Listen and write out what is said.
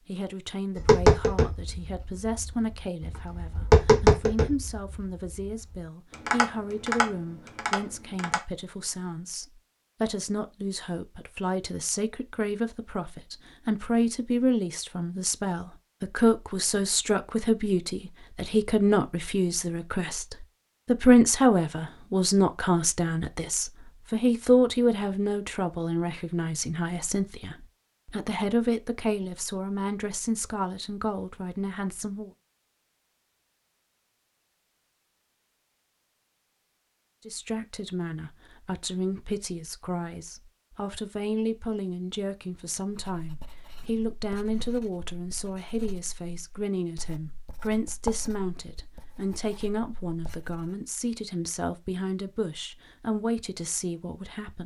He had retained the brave heart that he had possessed when a caliph, however, and freeing himself from the vizier's bill, he hurried to the room whence came the pitiful sounds. "Let us not lose hope, but fly to the sacred grave of the Prophet, and pray to be released from the spell." The cook was so struck with her beauty that he could not refuse the request. The prince, however, was not cast down at this, for he thought he would have no trouble in recognizing Hyacinthia. At the head of it the caliph saw a man dressed in scarlet and gold riding a handsome horse. Distracted manner, uttering piteous cries. After vainly pulling and jerking for some time, he looked down into the water and saw a hideous face grinning at him. The prince dismounted, and taking up one of the garments, seated himself behind a bush and waited to see what would happen.